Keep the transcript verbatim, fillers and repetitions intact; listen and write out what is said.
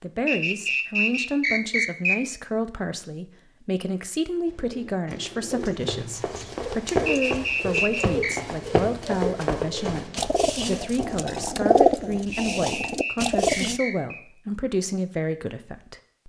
The berries, arranged on bunches of nice curled parsley, make an exceedingly pretty garnish for supper dishes, particularly for white meats like boiled fowl à la bechamel. The three colours, scarlet, green and white, contrasting so well and producing a very good effect.